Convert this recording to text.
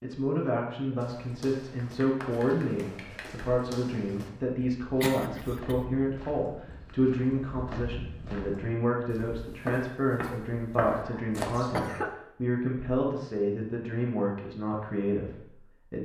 Its mode of action thus consists in so coordinating the parts of the dream that these coalesce to a coherent whole, to a dream composition. And that dream work denotes the transference of dream thought to dream content. We are compelled to say that the dream work is not creative.